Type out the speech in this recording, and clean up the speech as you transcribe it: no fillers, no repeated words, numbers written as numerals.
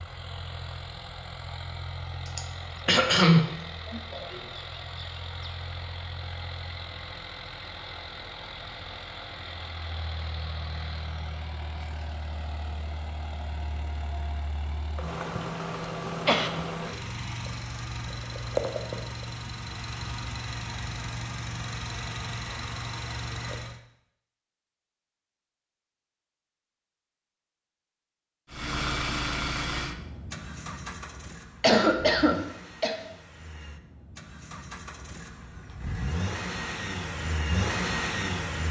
(no speech)